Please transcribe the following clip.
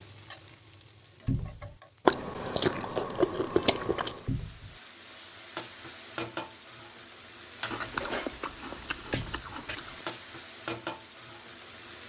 (no speech)